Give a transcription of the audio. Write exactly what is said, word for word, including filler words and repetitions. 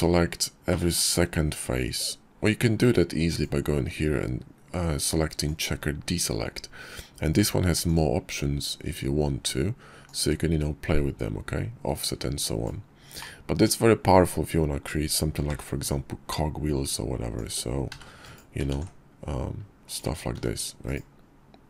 select every second phase. Well, you can do that easily by going here and uh, selecting checker deselect. And this one has more options if you want to, so you can, you know, play with them, okay? Offset and so on. But that's very powerful if you want to create something like, for example, cogwheels or whatever. So, you know, um, stuff like this, right?